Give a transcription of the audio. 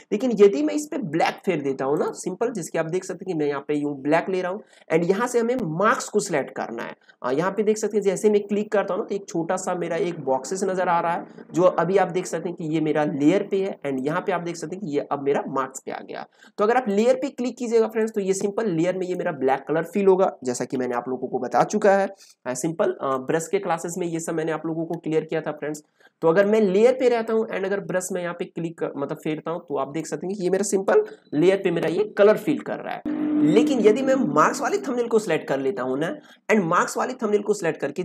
लेकिन यदि मैं इस पे ब्लैक फेर देता हूँ ना, सिंपल, जिसके आप देख सकते हैं कि मैं यहाँ पे यूँ ब्लैक ले रहा हूँ एंड यहाँ से हमें मार्क्स को सिलेक्ट करना है। यहाँ पे देख सकते हैं जैसे मैं क्लिक करता हूँ ना तो एक छोटा सा मेरा एक बॉक्सेस नजर आ रहा है, जो अभी आप देख सकते हैं कि ये मेरा लेयर पे है एंड यहाँ पे आप देख सकते हैं कि ये अब मेरा मार्क्स पे आ गया। तो अगर आप लेयर पे क्लिक कीजिएगा फ्रेंड्स तो ये सिंपल लेयर में ये मेरा ब्लैक कलर फील होगा, जैसा कि मैंने आप लोगों को बता चुका है। सिंपल ब्रश के क्लासेस में ये सब मैंने आप लोगों को क्लियर किया था फ्रेंड्स। तो अगर मैं लेयर पे रहता हूँ एंड अगर ब्रश में यहाँ पे क्लिक मतलब फेरता हूँ तो आप देख सकते हैं कि ये मेरा सिंपल लेयर पे मेरा ये कलर फील कर रहा है। लेकिन यदि मैं मार्क्स वाले थंबनेल को सिलेक्ट कर लेता हूँ ना एंड मार्क्स वाले थंबनेल को सिलेक्ट करके